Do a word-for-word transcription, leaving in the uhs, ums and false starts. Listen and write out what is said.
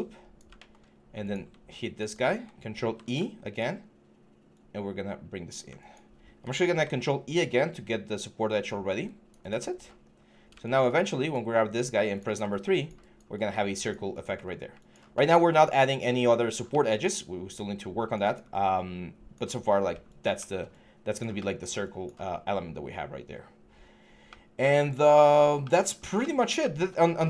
and then hit this guy, Control E again, and we're gonna bring this in. I'm actually gonna Control E again to get the support edge already, and that's it. So now eventually, when we grab this guy and press number three, we're gonna have a circle effect right there. Right now, we're not adding any other support edges. We still need to work on that. Um, but so far, like that's the that's gonna be like the circle uh, element that we have right there. And uh, that's pretty much it. On, on